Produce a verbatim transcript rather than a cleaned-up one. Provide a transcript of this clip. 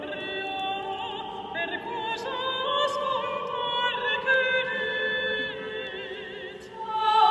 (no speech)